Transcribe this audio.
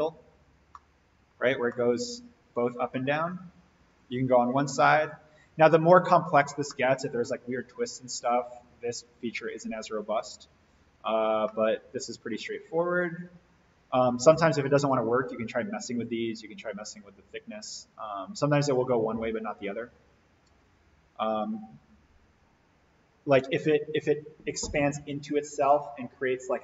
right, where it goes both up and down. You can go on one side. Now, the more complex this gets, if there's like weird twists and stuff, this feature isn't as robust. But this is pretty straightforward. Sometimes if it doesn't want to work, you can try messing with these. You can try messing with the thickness. Sometimes it will go one way but not the other. Like if it expands into itself and creates like